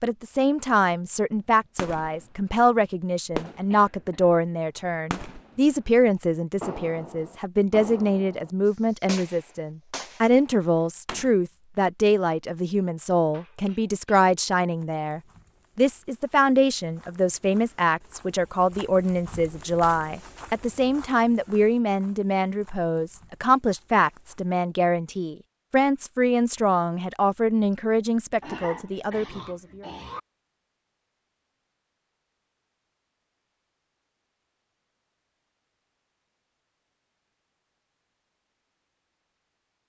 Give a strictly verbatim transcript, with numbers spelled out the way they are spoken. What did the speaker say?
But at the same time certain facts arise, compel recognition, and knock at the door in their turn. These appearances and disappearances have been designated as movement and resistance. At intervals, truth, that daylight of the human soul, can be descried shining there. This is the foundation of those famous acts which are called the ordinances of July. At the same time that weary men demand repose, accomplished facts demand guarantee. France, free and strong, had offered an encouraging spectacle to the other peoples of Europe.